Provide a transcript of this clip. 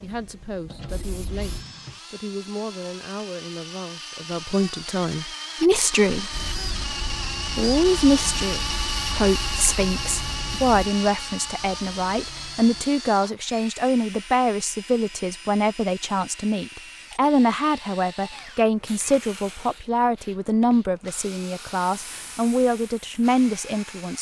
He had supposed that he was late, but he was more than an hour in advance of that appointed time. Mystery. Always mystery. Hope, Sphinx. Word in reference to Edna Wright, and the two girls exchanged only the barest civilities whenever they chanced to meet. Eleanor had, however, gained considerable popularity with a number of the senior class and wielded a tremendous influence